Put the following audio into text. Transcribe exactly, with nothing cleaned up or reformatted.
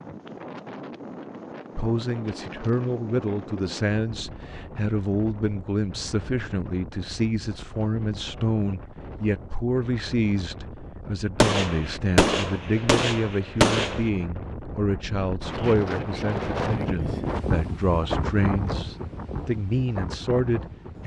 posing its eternal riddle to the sands, had of old been glimpsed sufficiently to seize its form in stone, yet poorly seized, as at dawn they stand with the dignity of a human being, or a child's toy represents an engine that draws trains. Something mean and sordid